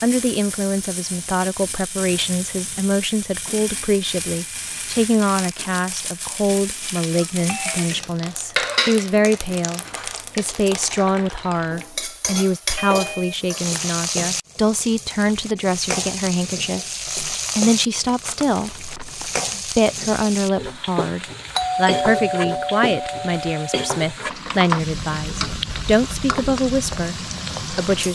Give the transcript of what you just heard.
Under the influence of his methodical preparations, his emotions had cooled appreciably, taking on a cast of cold, malignant vengefulness. He was very pale, his face drawn with horror, and he was powerfully shaken with nausea. Dulcie turned to the dresser to get her handkerchief, and then she stopped still, bit her underlip hard. "Lie perfectly quiet, my dear Mr. Smith," Lanyard advised. "Don't speak above a whisper. A butcher's